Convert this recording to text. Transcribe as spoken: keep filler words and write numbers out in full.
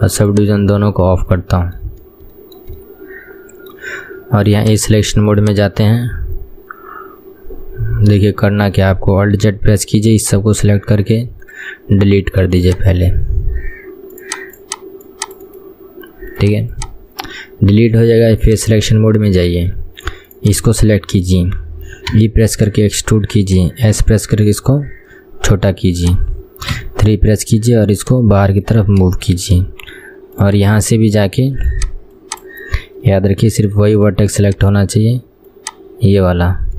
Sub division दोनों को of करता हूँ और यहाँ ए सिलेक्शन मोड में जाते हैं। देखिए करना क्या, आपको ऑल्ट जेड प्रेस कीजिए, इस सब को सिलेक्ट करके डिलीट कर दीजिए पहले, ठीक है। डिलीट हो जाएगा, फिर सिलेक्शन मोड में जाइए, इसको सिलेक्ट कीजिए, ई प्रेस करके एक्सट्रूड कीजिए, एस प्रेस करके इसको छोटा कीजिए, थ्री प्रेस कीजिए और इसको बाहर की तरफ मूव कीजिए। और यहाँ से भी जाके याद रखिए सिर्फ वही वर्टेक्स सेलेक्ट होना चाहिए, ये वाला।